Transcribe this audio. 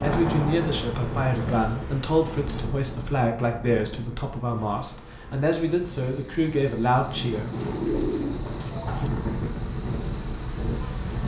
As we drew near the ship I fired a gun, and told Fritz to hoist a flag like theirs to the top of our mast, and as we did so the crew gave a loud cheer.